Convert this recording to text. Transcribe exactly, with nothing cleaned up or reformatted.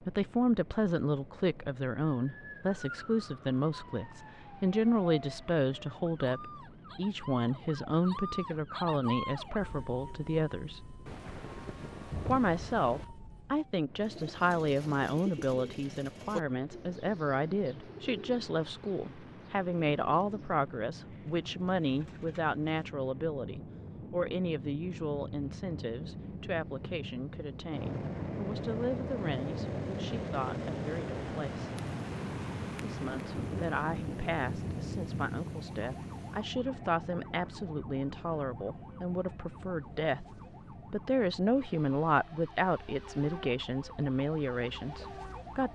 but they formed a pleasant little clique of their own, less exclusive than most cliques, and generally disposed to hold up each one his own particular colony as preferable to the others. For myself, I think just as highly of my own abilities and acquirements as ever I did. She had just left school, having made all the progress which money without natural ability, or any of the usual incentives to application, could attain, and was to live at the Rennies, which she thought a very good place. These months that I had passed since my uncle's death, I should have thought them absolutely intolerable, and would have preferred death. But there is no human lot without its mitigations and ameliorations. God